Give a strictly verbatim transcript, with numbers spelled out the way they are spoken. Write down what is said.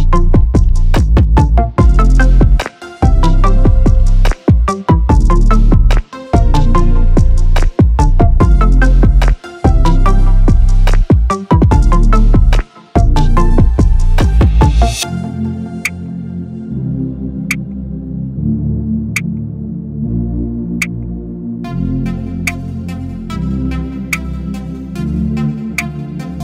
(no speech)